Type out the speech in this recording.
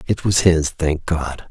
It was his, thank God.